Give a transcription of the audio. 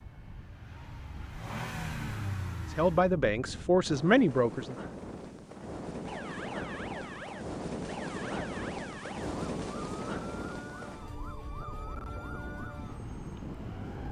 held by the banks forces many brokers.